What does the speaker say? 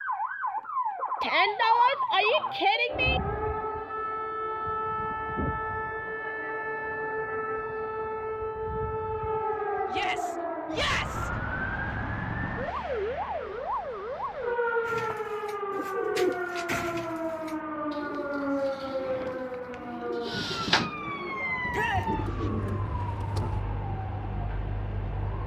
$10? Are you kidding me? Yes! Yes!